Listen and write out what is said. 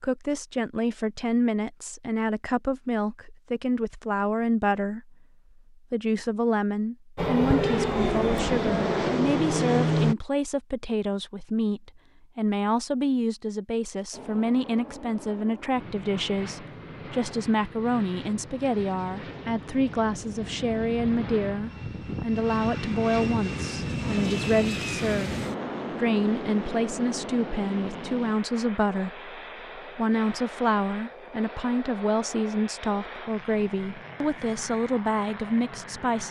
Cook this gently for 10 minutes and add a cup of milk thickened with flour and butter, the juice of a lemon, and 1 teaspoonful of sugar. It may be served in place of potatoes with meat, and may also be used as a basis for many inexpensive and attractive dishes, just as macaroni and spaghetti are. Add 3 glasses of sherry and Madeira, and allow it to boil once. When it is ready to serve, drain and place in a stew pan with 2 ounces of butter, 1 ounce of flour, and a pint of well-seasoned stock or gravy. With this, a little bag of mixed spices